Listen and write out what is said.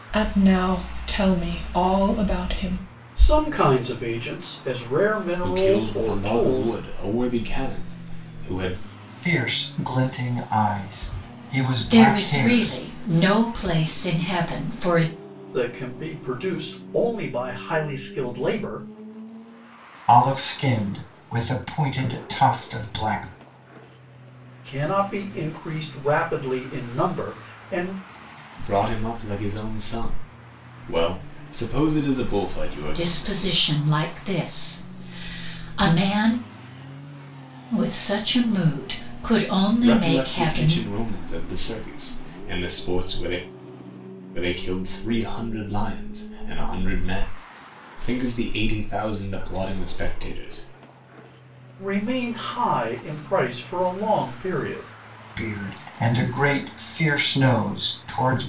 And now tell me all about him. Some kinds of agents, as rare minerals or tools. Wood, a worthy canon, who had fierce, glinting eyes. He was black-haired. There is really no place in heaven for it that can be produced only by highly skilled labor. Olive-skinned, with a pointed tuft of black. Cannot be increased rapidly in number, and brought him up like his own son. Well, suppose it is a bullfight you are. Disposition like this. A man with such a mood could only make heaven. The ancient Romans at the circus, and the sports where they killed 300 lions and 100 men. Think of the 80,000 applauding the spectators. Remain high in price for a long period. Beard and a great fierce nose towards